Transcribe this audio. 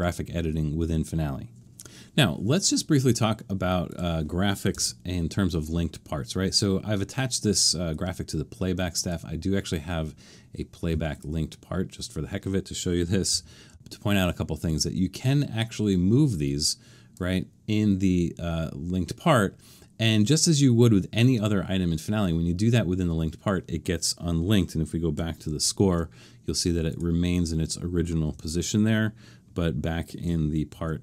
graphic editing within Finale. Now, let's just briefly talk about graphics in terms of linked parts, right? So I've attached this graphic to the playback staff. I do actually have a playback linked part just for the heck of it to show you this, to point out a couple things that you can actually move these, right, in the linked part. And just as you would with any other item in Finale, when you do that within the linked part, it gets unlinked. And if we go back to the score, you'll see that it remains in its original position there, but back in the part